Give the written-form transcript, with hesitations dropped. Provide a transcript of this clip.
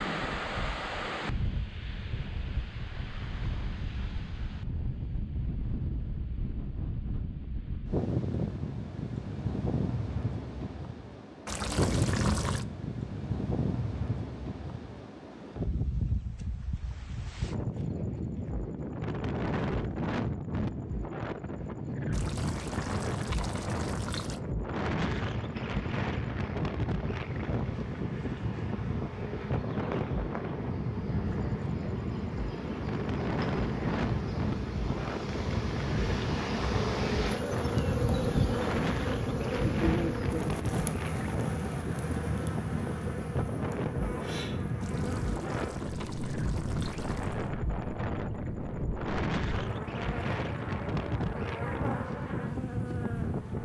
(no speech)